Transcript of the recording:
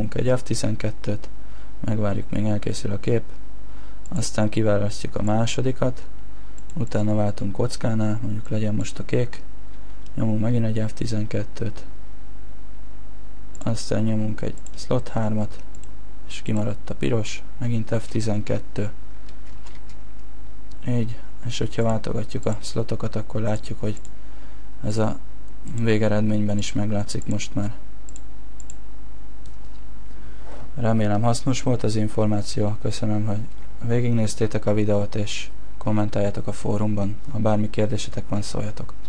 egy F12-t, megvárjuk, még elkészül a kép, aztán kiválasztjuk a másodikat, utána váltunk kockánál, mondjuk legyen most a kék, nyomunk megint egy F12-t, aztán nyomunk egy slot 3-at, és kimaradt a piros, megint F12, így, és hogyha váltogatjuk a slotokat, akkor látjuk, hogy ez a végeredményben is meglátszik most már. Remélem hasznos volt az információ, köszönöm, hogy végignéztétek a videót, és kommentáljátok a fórumban, ha bármi kérdésetek van, szóljatok.